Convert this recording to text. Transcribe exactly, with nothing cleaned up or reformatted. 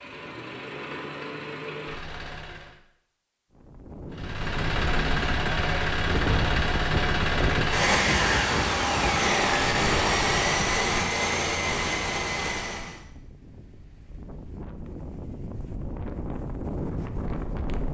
(no speech)